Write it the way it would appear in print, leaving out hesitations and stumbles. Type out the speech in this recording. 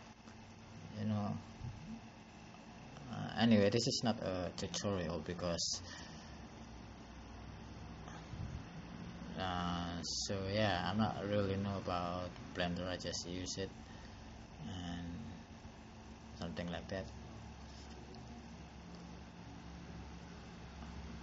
Anyway, this is not a tutorial because so yeah, I'm not really know about Blender. I just use it and something like that.